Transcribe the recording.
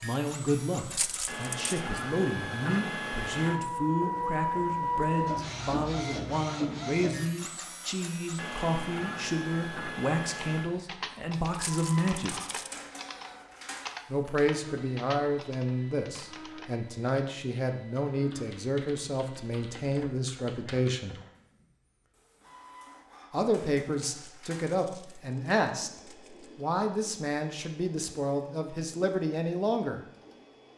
My own good luck. That ship is loaded with meat, preserved food, crackers, breads, bottles of wine, raisins, cheese, coffee, sugar, wax candles, and boxes of matches. No praise could be higher than this, and tonight she had no need to exert herself to maintain this reputation. Other papers took it up and asked why this man should be despoiled of his liberty any longer.